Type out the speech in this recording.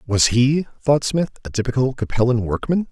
Was he, thought Smith, a typical Capellan workman?